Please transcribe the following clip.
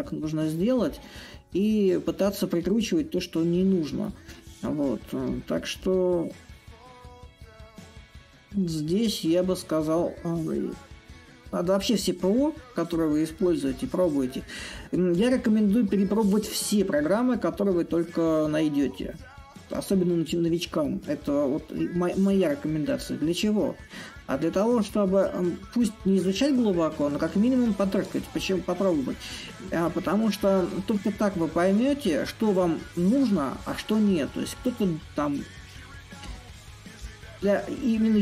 нужно сделать, и пытаться прикручивать то, что не нужно. Вот. Так что здесь я бы сказал, надо вообще все ПО, которые вы используете, пробуйте. Я рекомендую перепробовать все программы, которые вы только найдете. Особенно новичкам. Это вот моя рекомендация. Для чего? А для того, чтобы пусть не изучать глубоко, но как минимум потрогать, почему попробовать. Потому что только так вы поймете, что вам нужно, а что нет. То есть кто-то там именно